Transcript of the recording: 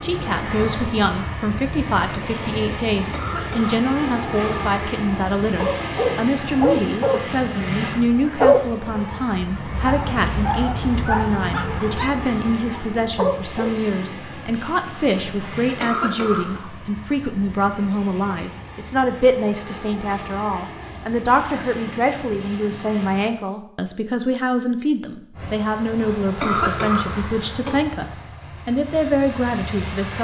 G-cat goes with young from 55 to 58 days and generally has 4 to 5 kittens at a litter. A Mr. Moody of Cesme, near Newcastle upon Tyne, had a cat in 1829 which had been in his possession for some years, and caught fish with great assiduity, and frequently brought them home alive. It's not a bit nice to faint after all, and the doctor hurt me dreadfully when he was setting my ankle. That's because we house and feed them. They have no nobler proofs of friendship with which to thank us, and if their very gratitude for this